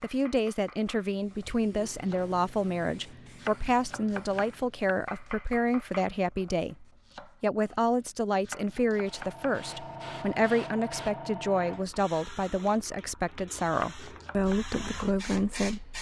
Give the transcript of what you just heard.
The few days that intervened between this and their lawful marriage were passed in the delightful care of preparing for that happy day, yet with all its delights inferior to the first, when every unexpected joy was doubled by the once expected sorrow. Belle looked at the clover and said,